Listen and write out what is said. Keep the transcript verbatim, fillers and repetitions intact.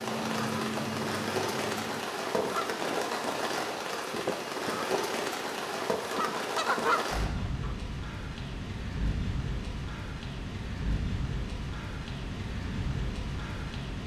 (no speech)